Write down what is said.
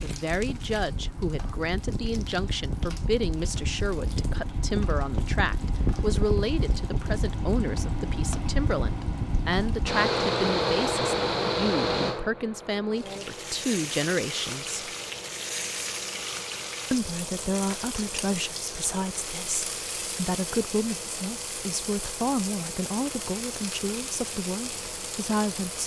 The very judge who had granted the injunction forbidding Mr. Sherwood to cut timber on the tract was related to the present owners of the piece of timberland, and the tract had been the basis of feud in the Perkins family for 2 generations. Remember that there are other treasures besides this, and that a good woman's love is worth far more than all the gold and jewels of the world. As I once